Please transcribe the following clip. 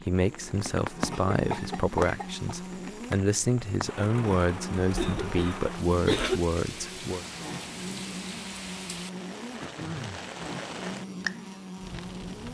He makes himself the spy of his proper actions, and listening to his own words knows them to be but words.